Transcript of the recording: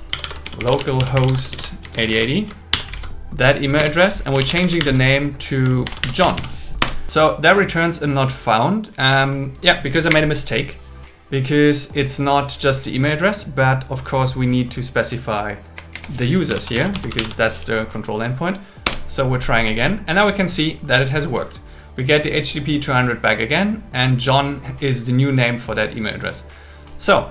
localhost 8080, that email address, and we're changing the name to John. So that returns a not found. Yeah, because I made a mistake, because it's not just the email address, but of course we need to specify the users here, because that's the control endpoint. So we're trying again, and now we can see that it has worked. We get the HTTP 200 back again, and John is the new name for that email address. So